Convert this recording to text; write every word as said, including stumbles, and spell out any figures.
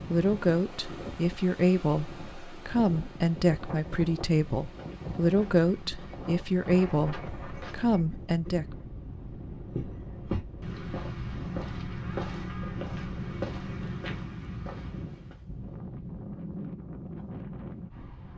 Little goat, if you're able, come and deck my pretty table. Little goat, if you're able, come and deck.